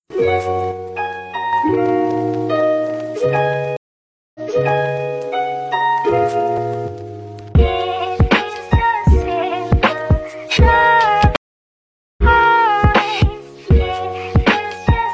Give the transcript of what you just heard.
(no speech)